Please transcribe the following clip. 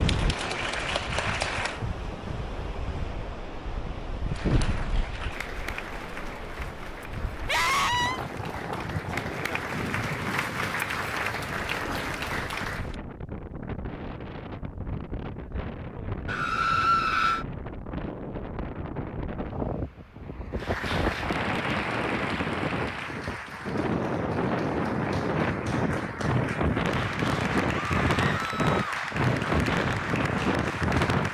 (no speech)